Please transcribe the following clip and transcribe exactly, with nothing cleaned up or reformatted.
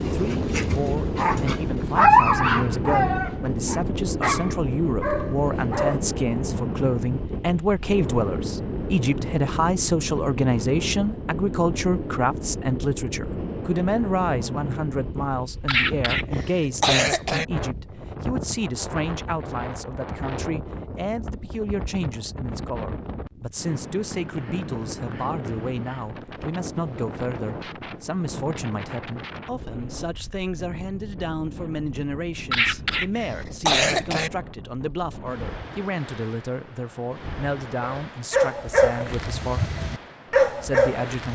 three, four, and even five thousand years ago, when the savages of Central Europe wore untanned skins for clothing and were cave dwellers. Egypt had a high social organization, agriculture, crafts, and literature. Could a man rise one hundred miles in the air and gaze thence on Egypt, he would see the strange outlines of that country and the peculiar changes in its color. But since two sacred beetles have barred the way now, we must not go further. Some misfortune might happen. Often such things are handed down for many generations. The mayor seems to be constructed on the bluff order. He ran to the litter, therefore, knelt down and struck the sand with his fork. Said the adjutant,